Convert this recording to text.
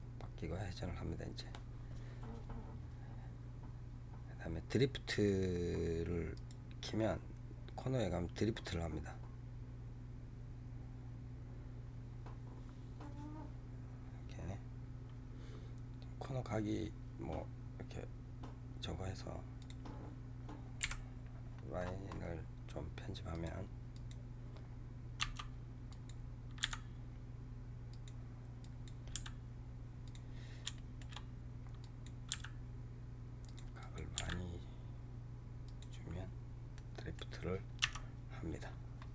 바뀌고 회전을 합니다. 이제 그 다음에 드리프트를 키면 코너에 가면 드리프트를 합니다. 이렇게 코너 가기 뭐 이렇게 저거 해서 라인을 좀 편집하면 각을 많이 주면 드리프트를 합니다.